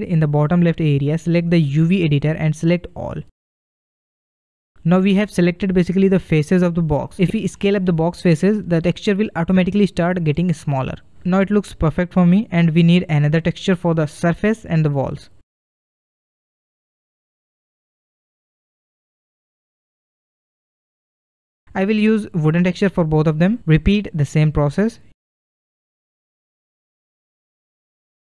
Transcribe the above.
In the bottom left area, select the UV editor and select all. Now we have selected basically the faces of the box. If we scale up the box faces, the texture will automatically start getting smaller. Now it looks perfect for me, and we need another texture for the surface and the walls. I will use wooden texture for both of them. Repeat the same process.